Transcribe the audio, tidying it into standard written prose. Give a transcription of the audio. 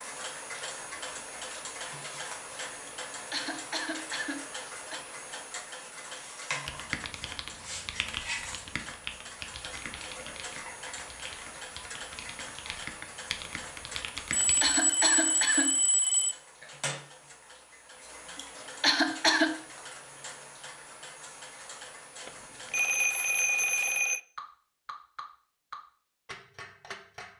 (no speech)